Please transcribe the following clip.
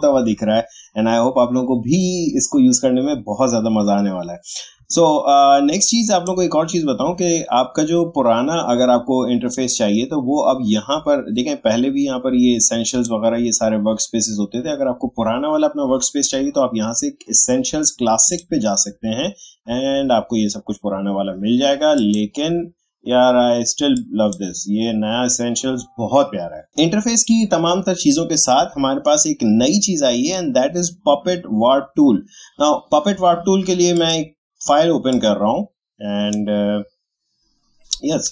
हुआ दिख रहा है एंड आई होप आप लोगों को भी इसको यूज करने में बहुत ज्यादा मजा आने वाला है। सो नेक्स्ट चीज आप लोगों को एक और चीज बताऊं कि आपका जो पुराना अगर आपको इंटरफेस चाहिए तो वो अब यहाँ पर देखें, पहले भी यहाँ पर ये एसेंशियल्स वगैरह ये सारे वर्क स्पेसेस होते थे। अगर आपको पुराना वाला अपना वर्क स्पेस चाहिए तो आप यहाँ से एसेंशियल्स क्लासिक पे जा सकते हैं एंड आपको ये सब कुछ पुराना वाला मिल जाएगा। लेकिन यार आई स्टिल लव दिस, ये नया एसेंशियल्स बहुत प्यारा है। इंटरफेस की तमाम तर चीजों के साथ हमारे पास एक नई चीज आई है and that is puppet warp tool. Now puppet warp tool के लिए मैं एक फाइल ओपन कर रहा हूं एंड यस